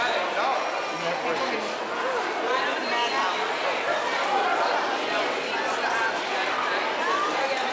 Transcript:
(no speech)